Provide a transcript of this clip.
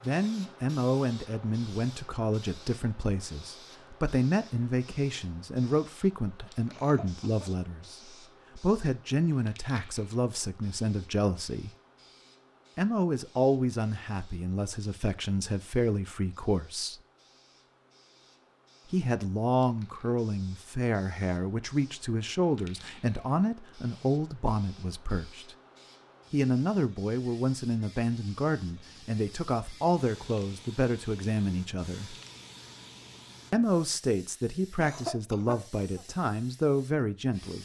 Then M.O. and Edmund went to college at different places, but they met in vacations and wrote frequent and ardent love letters. Both had genuine attacks of lovesickness and of jealousy. M.O. is always unhappy unless his affections have fairly free course. He had long, curling, fair hair which reached to his shoulders, and on it an old bonnet was perched. He and another boy were once in an abandoned garden, and they took off all their clothes the better to examine each other. M.O. states that he practices the love bite at times, though very gently.